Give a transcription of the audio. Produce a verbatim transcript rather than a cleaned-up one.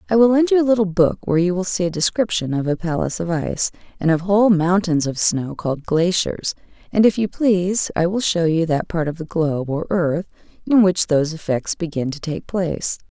I will lend you a little book where you will see a description of a palace of ice and of whole mountains of snow called glaciers, and if you please, I will show you that part of the globe or Earth in which those effects begin to take place.